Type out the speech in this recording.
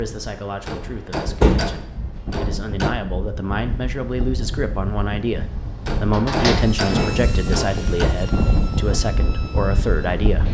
is the psychological truth of this contention. It is undeniable that the mind measurably loses grip on one idea, the moment the attention is projected decidedly ahead to a second or a third idea.